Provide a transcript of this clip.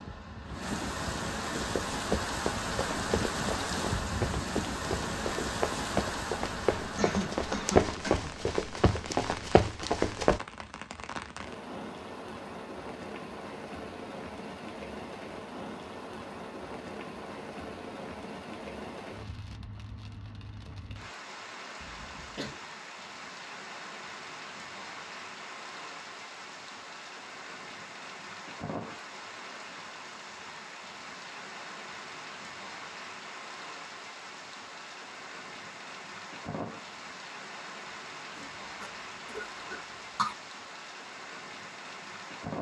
(no speech)